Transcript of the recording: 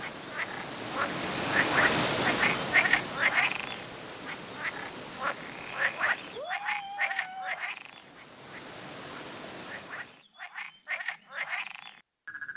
(no speech)